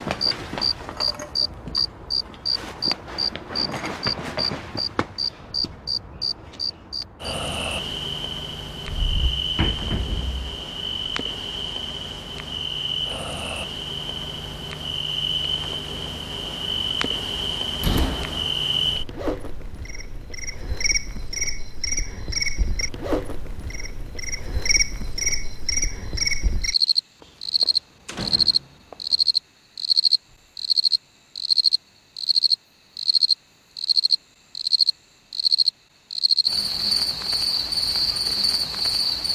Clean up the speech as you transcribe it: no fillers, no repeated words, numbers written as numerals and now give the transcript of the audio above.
(no speech)